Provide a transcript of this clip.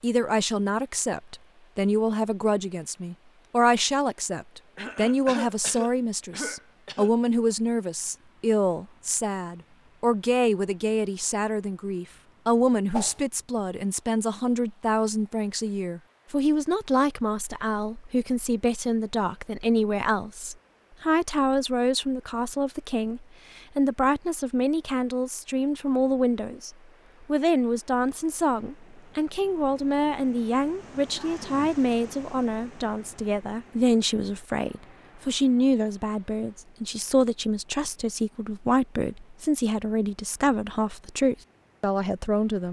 Either I shall not accept, then you will have a grudge against me, or I shall accept, then you will have a sorry mistress, a woman who is nervous, ill, sad, or gay with a gaiety sadder than grief, a woman who spits blood and spends 100,000 francs a year. For he was not like Master Owl, who can see better in the dark than anywhere else. High towers rose from the castle of the king, and the brightness of many candles streamed from all the windows. Within was dance and song, and King Waldemar and the young, richly attired maids of honour danced together. Then she was afraid, for she knew those bad birds, and she saw that she must trust her secret with Whitebird, since he had already discovered half the truth. Bella had thrown to them.